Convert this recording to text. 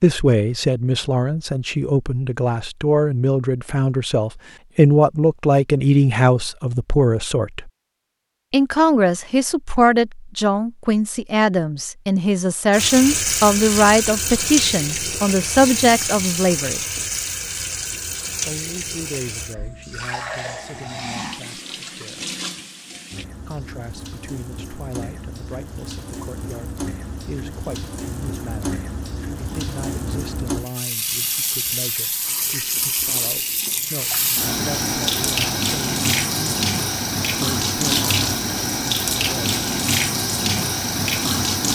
"This way," said Miss Lawrence, and she opened a glass door, and Mildred found herself in what looked like an eating house of the poorest sort. In Congress, he supported John Quincy Adams in his assertion of the right of petition on the subject of slavery. Only 3 days ago, she had been sitting in that plastic chair. The contrast between its twilight and the brightness of the courtyard is quite enigmatic. It did not exist in lines which he could measure, which he could follow. No,